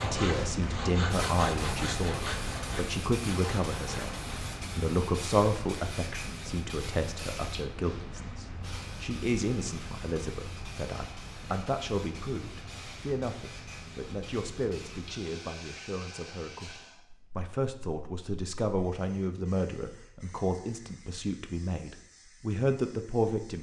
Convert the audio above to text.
tear seemed to dim her eye when she saw him, but she quickly recovered herself, and a look of sorrowful affection seemed to attest her utter guiltlessness. "She is innocent, my Elizabeth," said I, "and that shall be proved. Fear nothing, but let your spirits be cheered by the assurance of her acquittal." My first thought was to discover what I knew of the murderer, and cause instant pursuit to be made. We heard that the poor victim